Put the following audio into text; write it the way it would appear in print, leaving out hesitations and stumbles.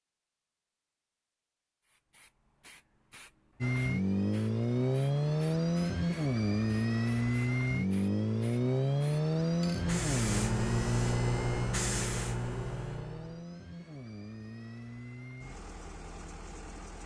(no speech)